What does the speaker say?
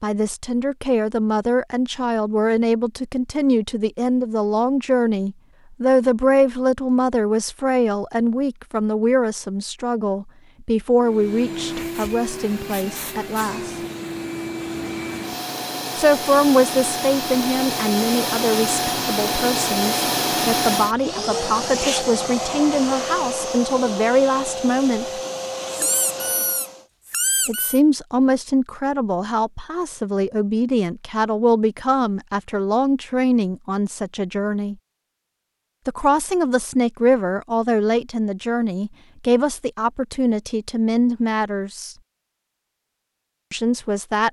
By this tender care, the mother and child were enabled to continue to the end of the long journey. Though the brave little mother was frail and weak from the wearisome struggle, before we reached a resting place at last. So firm was this faith in him and many other respectable persons that the body of the prophetess was retained in her house until the very last moment. It seems almost incredible how passively obedient cattle will become after long training on such a journey. The crossing of the Snake River, although late in the journey, gave us the opportunity to mend matters. Was that